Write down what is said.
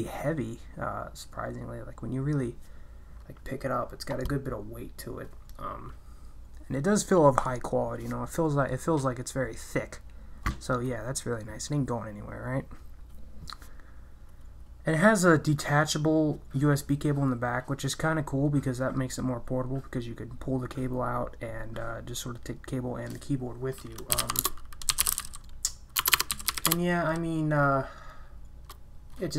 heavy, surprisingly. Like when you really like pick it up, it's got a good bit of weight to it, and it does feel of high quality. You know, it feels like it's very thick. So yeah, that's really nice. It ain't going anywhere, right? And it has a detachable USB cable in the back, which is kind of cool because that makes it more portable, because you could pull the cable out and just sort of take the cable and the keyboard with you. And yeah, I mean,